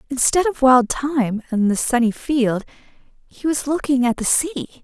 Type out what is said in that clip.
Instead of wild thyme and the sunny field, he was looking at the sea.